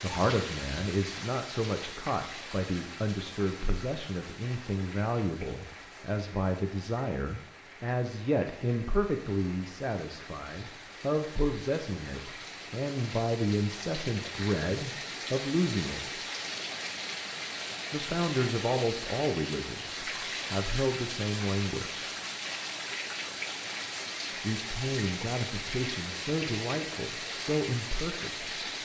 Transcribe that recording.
The heart of man is not so much caught by the undisturbed possession of anything valuable as by the desire, as yet imperfectly satisfied, of possessing it, and by the incessant dread of losing it. The founders of almost all religions have held the same language. Repaying gratification so delightful, so imperfect,